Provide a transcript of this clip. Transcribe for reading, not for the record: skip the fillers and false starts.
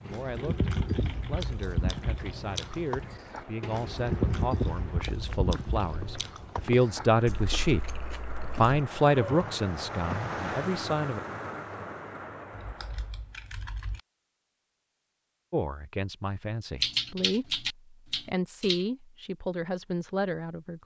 The more I looked, the pleasanter that countryside appeared, being all set with hawthorn bushes full of flowers, the fields dotted with sheep, a fine flight of rooks in the sky, and every sign of war against my fancy. And see, she pulled her husband's letter out of her